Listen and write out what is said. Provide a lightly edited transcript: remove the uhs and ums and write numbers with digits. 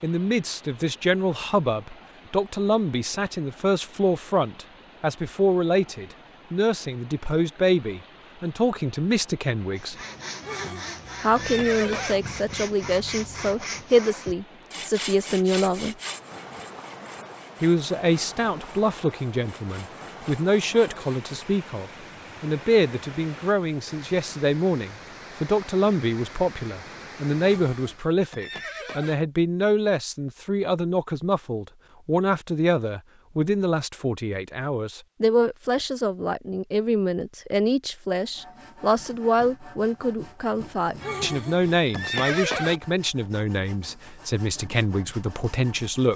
In the midst of this general hubbub, Dr. Lumbey sat in the first floor front, as before related, nursing the deposed baby, and talking to Mr. Kenwigs. How can you undertake such obligations so hideously, Sophia Semyonovna? He was a stout, bluff-looking gentleman, with no shirt-collar to speak of, and a beard that had been growing since yesterday morning, for Dr. Lumbey was popular, and the neighbourhood was prolific, and there had been no less than 3 other knockers muffled, one after the other, within the last 48 hours. There were flashes of lightning every minute, and each flash lasted while one could count 5. Mention of no names, and I wish to make mention of no names, said Mr. Kenwigs with a portentous look.